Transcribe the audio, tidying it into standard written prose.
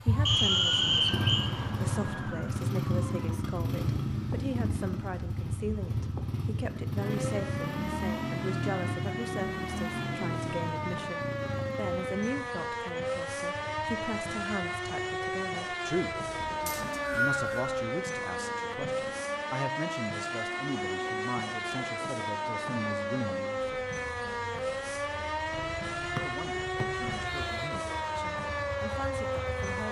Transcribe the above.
He had tenderness in his heart, a soft place, as Nicholas Higgis called it, but he had some pride in concealing it. He kept it very safely safe and was jealous of every circumstance of trying to gain admission. Then, as a new thought came across her, she pressed her hands tightly together. Truth? You must have lost your wits to ask such a question. I have mentioned this lest anybody should mind the essential study of Dulcinea's winnowing.